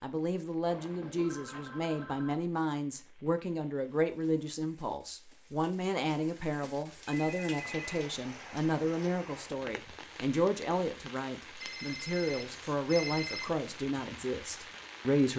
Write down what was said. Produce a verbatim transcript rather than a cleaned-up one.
I believe the legend of Jesus was made by many minds working under a great religious impulse, one man adding a parable, another an exhortation, another a miracle story, and George Eliot to write, "The materials for a real life of Christ do not exist." Raise her